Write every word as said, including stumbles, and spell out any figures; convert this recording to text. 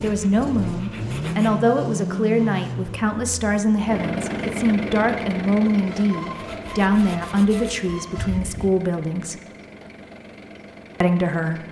There was no moon, and although it was a clear night with countless stars in the heavens, it seemed dark and lonely indeed, down there under the trees between the school buildings. Getting to her.